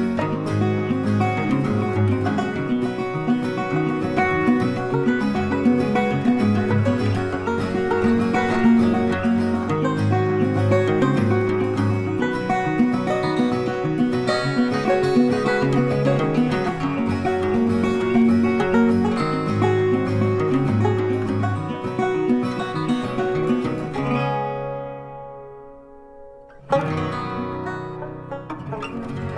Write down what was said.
(no speech)